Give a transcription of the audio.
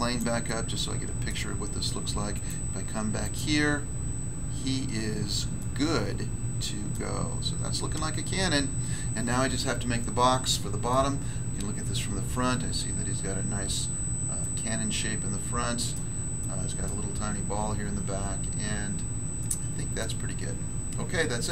plane back up just so I get a picture of what this looks like. If I come back here, he is good to go. So that's looking like a cannon. And now I just have to make the box for the bottom. You can look at this from the front. I see that he's got a nice cannon shape in the front. It's got a little tiny ball here in the back, and I think that's pretty good. Okay, that's it.